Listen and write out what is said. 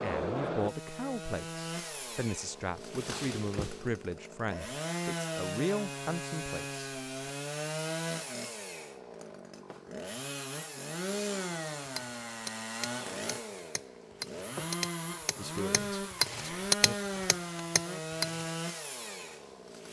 And you've bought the cowl plate. Then Mrs. Strap, with the freedom of a privileged friend, picks a real handsome plate. He's feeling it.